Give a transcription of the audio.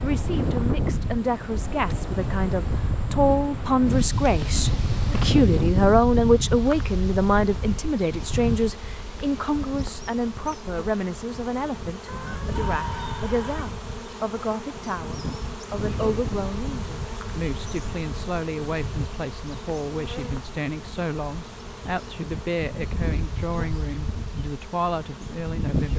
received a mixed and decorous guest with a kind of tall, ponderous grace, peculiarly her own, and which awakened in the mind of intimidated strangers incongruous and improper reminiscences of an elephant, a giraffe, a gazelle, of a Gothic tower, of an overgrown angel. Moved stiffly and slowly away from the place in the hall where she had been standing so long, out through the bare, echoing drawing-room into the twilight of the early November